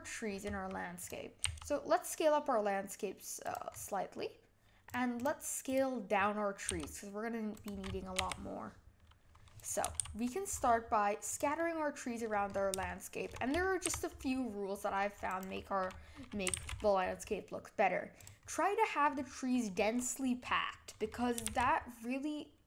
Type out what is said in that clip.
trees in our landscape. So let's scale up our landscapes slightly, and let's scale down our trees because we're going to be needing a lot more. So we can start by scattering our trees around our landscape, and there are just a few rules that I've found make the landscape look better. Try to have the trees densely packed because that really